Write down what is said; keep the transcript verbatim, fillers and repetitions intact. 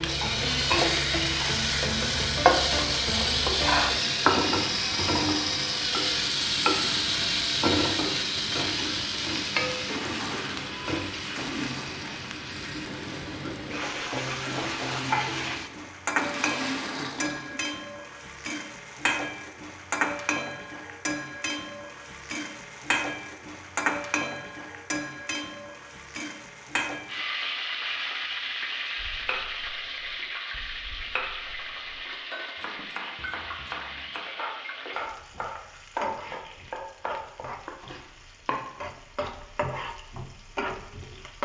(no speech)